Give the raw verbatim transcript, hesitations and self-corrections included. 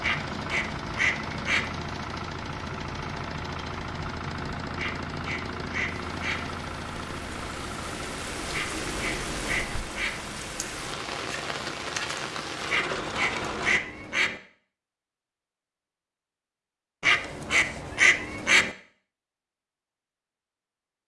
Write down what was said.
(no speech)